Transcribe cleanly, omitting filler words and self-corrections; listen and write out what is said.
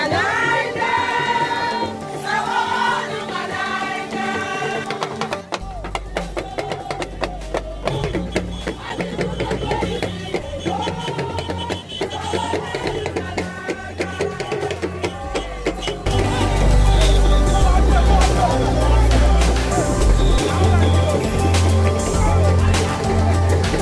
(no speech)